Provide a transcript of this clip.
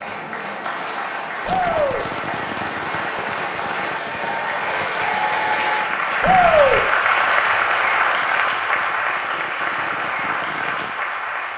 (no speech)